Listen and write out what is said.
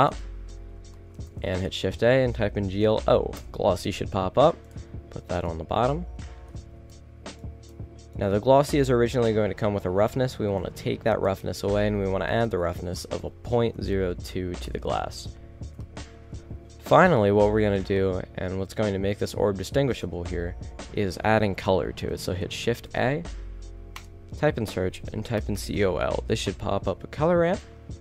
up and hit Shift A and type in GLO. Glossy should pop up. Put that on the bottom. Now the glossy is originally going to come with a roughness. We want to take that roughness away and we want to add the roughness of a 0.02 to the glass. Finally, what we're going to do, and what's going to make this orb distinguishable here, is adding color to it. So hit Shift A, type in search, and type in COL. This should pop up a color ramp.